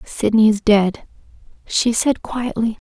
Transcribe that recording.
"Sydney is dead," she said quietly.